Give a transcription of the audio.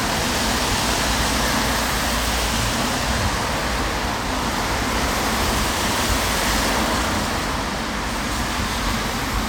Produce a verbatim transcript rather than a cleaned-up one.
(no speech)